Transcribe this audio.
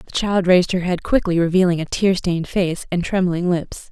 The child raised her head quickly, revealing a tear-stained face and trembling lips.